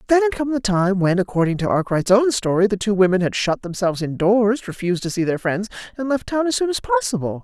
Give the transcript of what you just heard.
Then had come the time when, according to Arkwright's own story, the two women had shut themselves indoors, refused to see their friends, and left town as soon as possible.